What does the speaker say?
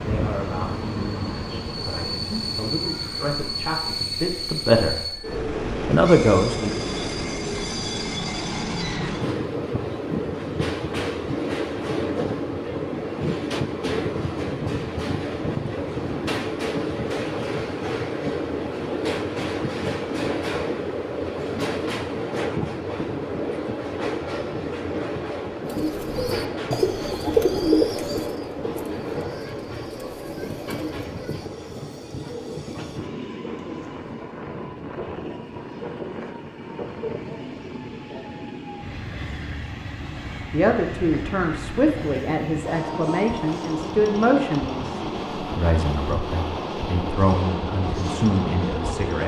A little strike of chocolate, a bit the better. Another ghost. The other two turned swiftly at his exclamation and stood motionless. Reisinger broke down, a thrown, unconsumed end of a cigarette.